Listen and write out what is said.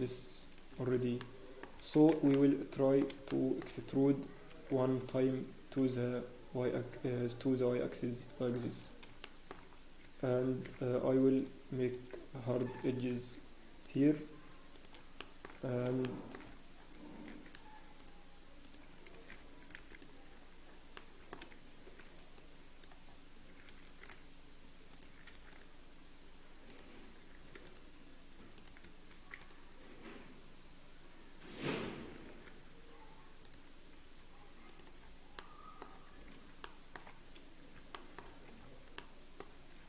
this already, so we will try to extrude one time to the y-axis like this, and I will make hard edges here, and